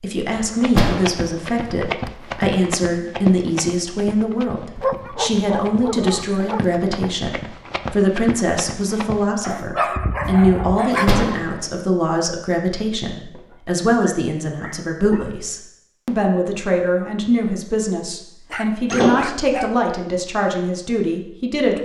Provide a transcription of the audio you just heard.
If you ask me how this was effective, I answer in the easiest way in the world. She had only to destroy gravitation, for the princess was a philosopher and knew all the ins and outs of the laws of gravitation, as well as the ins and outs of her bootlace. Ben was a trader and knew his business, and if he did not take delight in discharging his duty, he did it